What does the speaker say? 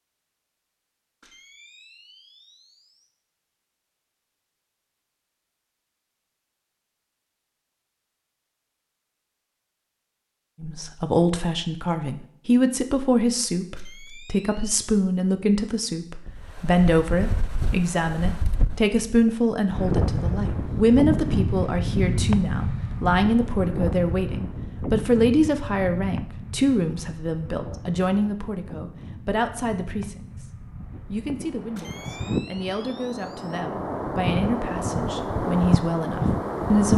Of old-fashioned carving. He would sit before his soup, take up his spoon and look into the soup, bend over it, examine it, take a spoonful and hold it to the light. Women of the people are here too now, lying in the portico there waiting. But for ladies of higher rank, 2 rooms have been built, adjoining the portico, but outside the precincts. You can see the windows, and the elder goes out to them by an inner passage when he's well enough.